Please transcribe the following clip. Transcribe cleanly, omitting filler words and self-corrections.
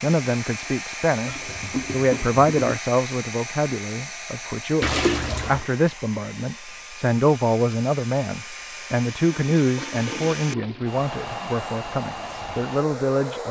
None of them could speak Spanish, so we had provided ourselves with a vocabulary of Quichua. After this bombardment, Sandoval was another man, and the 2 canoes and 4 Indians we wanted were forthcoming. The little village